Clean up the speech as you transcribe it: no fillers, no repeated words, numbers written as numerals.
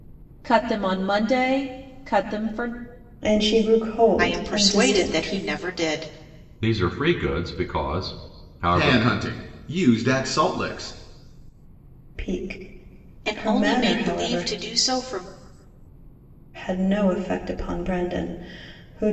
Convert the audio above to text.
Cut them on Monday, cut them for... And she grew cold. I am persuaded that he never did. These are free goods because... Pan hunting. Used at salt licks. Peak. And her only manner, made believe to do so for... had no effect upon Brandon,